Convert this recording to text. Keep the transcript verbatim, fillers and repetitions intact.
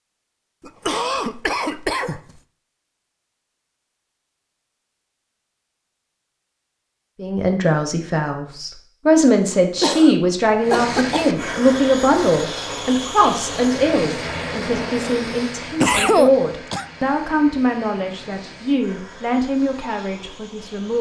And drowsy fowls. Rosamond said she was dragging after him, looking a bundle, and cross and ill, because he seemed intensely bored. Now come to my knowledge that you lent him your carriage for his removal.